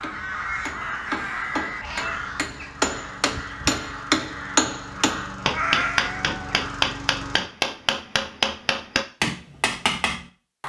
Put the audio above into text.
(no speech)